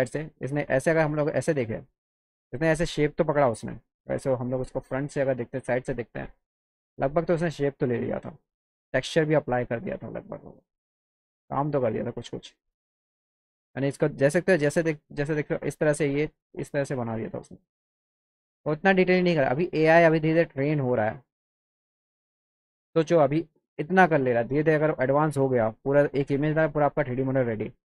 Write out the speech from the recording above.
से इसने ऐसे, अगर हम लोग ऐसे देखें, इसने ऐसे शेप तो पकड़ा उसने, वैसे हम लोग उसको फ्रंट से अगर देखते हैं, साइड से देखते हैं, लगभग तो उसने शेप तो ले लिया था, टेक्सचर भी अप्लाई कर दिया था, लगभग काम तो कर दिया था कुछ कुछ। यानी इसको जैसे देखते हो इस तरह से, ये इस तरह से बना दिया था उसने, उतना डिटेल नहीं करा। अभी AI अभी धीरे धीरे ट्रेन हो रहा है, तो जो अभी इतना कर ले रहा है, धीरे धीरे अगर एडवांस हो गया, पूरा एक इमेज था, पूरा आपका 3D मॉडल रेडी,